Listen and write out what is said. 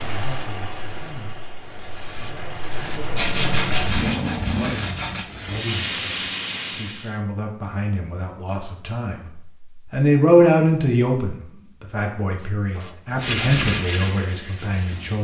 She scrambled up behind him without loss of time, and they rode out into the open, the fat boy peering apprehensively over his companion's shoulder.